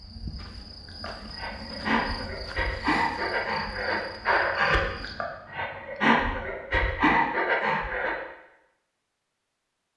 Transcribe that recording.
(no speech)